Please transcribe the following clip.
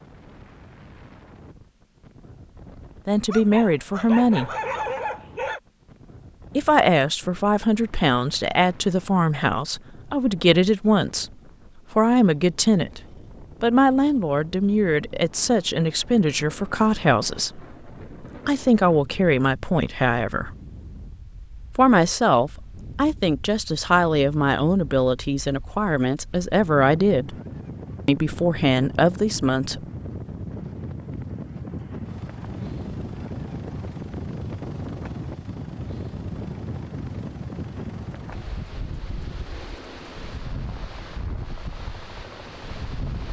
than to be married for her money. If I asked for £500 to add to the farmhouse, I would get it at once, for I am a good tenant, but my landlord demurred at such an expenditure for cothouses. I think I will carry my point, however. For myself, I think just as highly of my own abilities and acquirements as ever I did beforehand of these months.